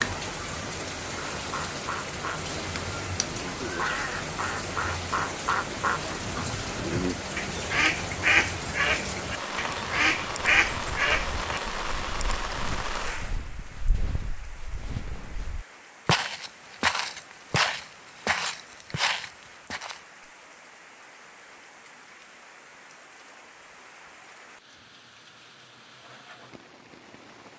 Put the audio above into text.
(no speech)